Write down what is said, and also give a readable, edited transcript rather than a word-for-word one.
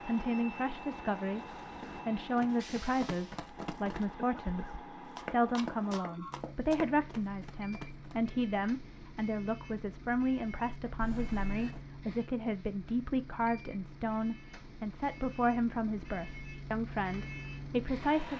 containing fresh discoveries, and showing that surprises, like misfortunes, seldom come alone. But they had recognized him, and he them, and their look was as firmly impressed upon his memory as if it had been deeply carved in stone and set before him from his birth. Young friend, a precise